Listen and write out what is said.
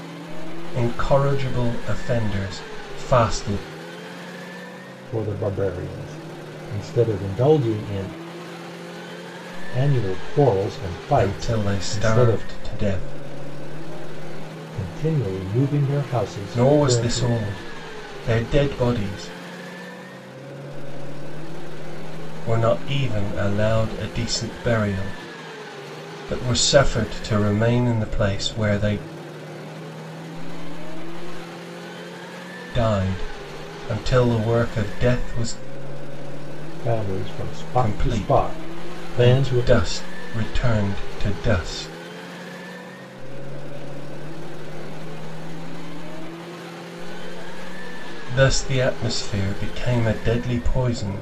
Incorrigible offenders fasted for the barbarians, instead of indulging in annual quarrels and fights until they starved to death, continually moving their houses. Nor was this all. Their dead bodies were not even allowed a decent burial, but were suffered to remain in the place where they died until the work of death was families from spot complete, to spot, bands with dust returned to dust. Thus the atmosphere became a deadly poison